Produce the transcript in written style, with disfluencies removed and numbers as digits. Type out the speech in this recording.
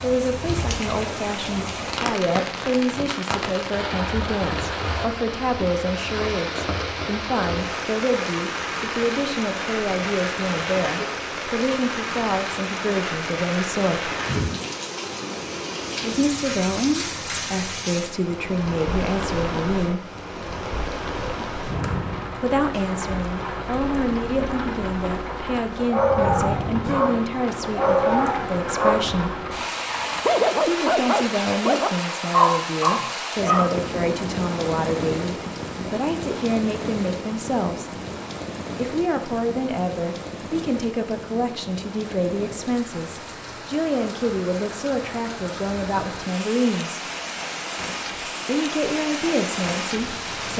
There is a place like an old-fashioned Hyatt for musicians to play for a country dance, or for tableaux and charades. In fine, there would be, with the addition of play ideas here and there, provision for frolics and diversions of any sort. "Is Mr. Bell in?" asked Grace to the train maid who answered her ring. Without answering, Eleanor immediately began the Peer Gynt music and played the entire suite with remarkable expression. "You will fancy that I make things, my little dear," says Mother Fairy to Tom the Water Baby, "but I sit here and make them make themselves. If we are poorer than ever, we can take up a collection to defray the expenses. Julia and Kitty would look so attractive going about with tambourines." "Where do you get your ideas, Nancy?"